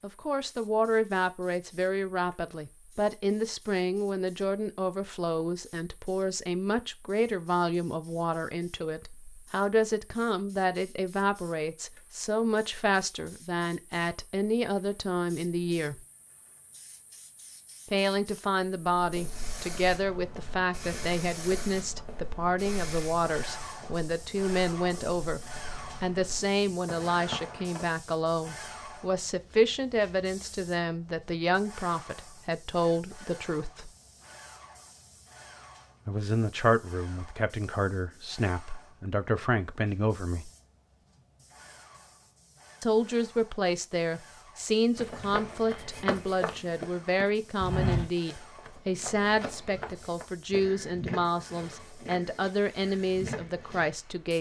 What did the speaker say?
Of course, the water evaporates very rapidly, but in the spring, when the Jordan overflows and pours a much greater volume of water into it, how does it come that it evaporates so much faster than at any other time in the year? Failing to find the body, together with the fact that they had witnessed the parting of the waters when the 2 men went over, and the same when Elisha came back alone, was sufficient evidence to them that the young prophet had told the truth. I was in the chart room with Captain Carter, Snap, and Dr. Frank bending over me. Soldiers were placed there. Scenes of conflict and bloodshed were very common indeed, a sad spectacle for Jews and Muslims and other enemies of the Christ to gaze